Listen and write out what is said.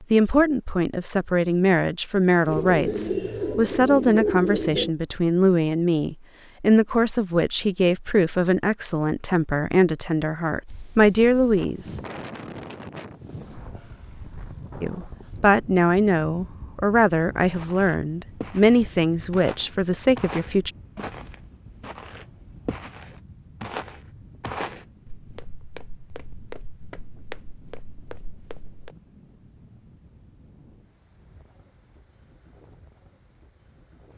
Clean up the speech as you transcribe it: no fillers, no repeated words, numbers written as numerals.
The important point of separating marriage from marital rights was settled in a conversation between Louis and me, in the course of which he gave proof of an excellent temper and a tender heart. My dear Louise, but now I know, or rather I have learned, many things which, for the sake of your future,